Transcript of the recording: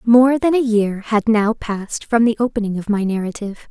More than a year had now passed from the opening of my narrative.